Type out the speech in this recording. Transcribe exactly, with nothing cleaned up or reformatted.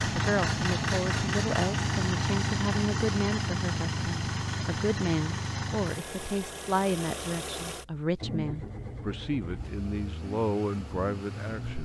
A girl can look forward to little else than the chance of having a good man for her husband. A good man, or if the tastes lie in that direction, a rich man. Perceive it in these low and private actions.